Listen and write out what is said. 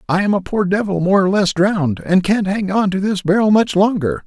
I am a poor devil more or less drowned, and can't hang on to this barrel much longer."